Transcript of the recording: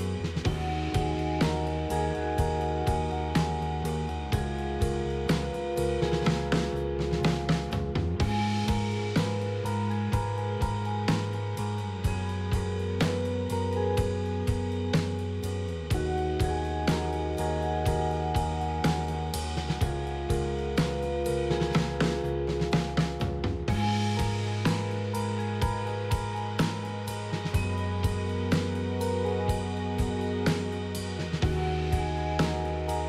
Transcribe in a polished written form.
(no speech)